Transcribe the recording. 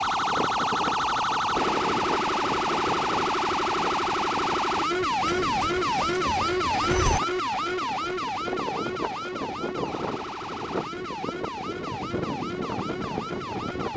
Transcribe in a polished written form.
(no speech)